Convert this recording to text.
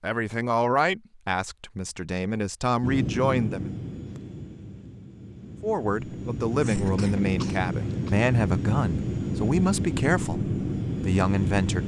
Everything all right? Asked Mr. Damon as Tom rejoined them forward of the living room in the main cabin. Man have a gun, so we must be careful, the young inventor